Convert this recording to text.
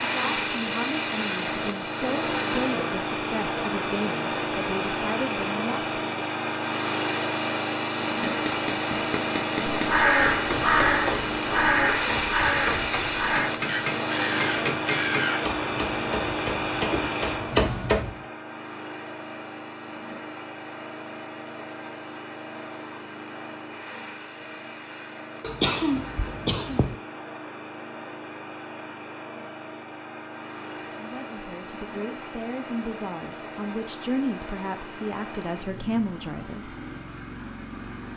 fact, Muhammad Ali became so afraid of the success of his game that they decided to bring him up. To the great fairs and bazaars, on which journeys perhaps he acted as her camel driver.